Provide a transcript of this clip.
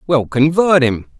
Well, convert him.